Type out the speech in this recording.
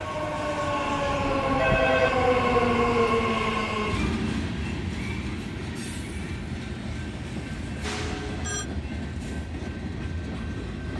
(no speech)